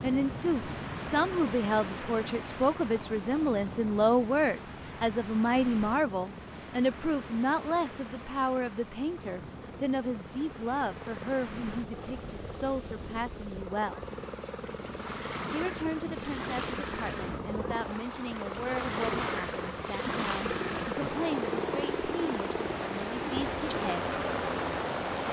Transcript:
And in sooth, some who beheld the portrait spoke of its resemblance in low words, as of a mighty marvel, and a proof not less of the power of the painter than of his deep love for her whom he depicted so surpassingly well. He returned to the princess's apartment, and without mentioning a word of what had happened, sat down and complained of a great pain which had suddenly seized his head.